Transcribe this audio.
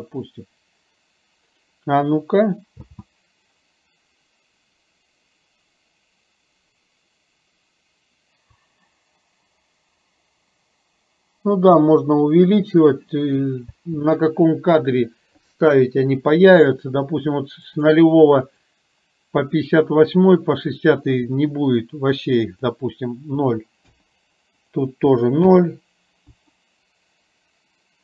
Допустим. А ну-ка. Ну да, можно увеличивать, на каком кадре ставить они появятся. Допустим, вот с 0 по 58 по 60 не будет вообще их, допустим, 0. Тут тоже 0.